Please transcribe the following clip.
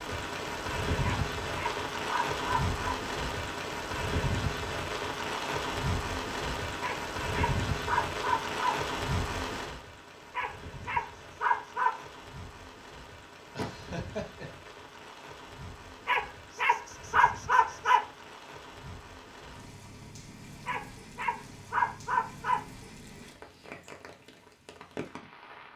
(no speech)